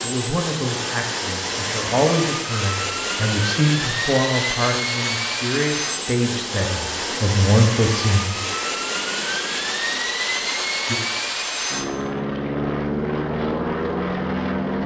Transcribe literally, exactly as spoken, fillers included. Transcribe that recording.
It was one of those accidents which are always occurring and which seem to form a part of the mysterious stage setting of mournful scenes.